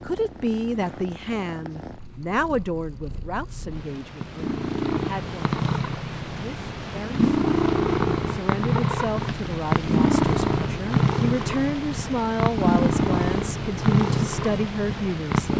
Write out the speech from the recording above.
Could it be that the hand, now adorned with Ralph's engagement ring, had once, this very second, surrendered itself to the riding master's pressure? He returned her smile while his glance continued to study her humorously.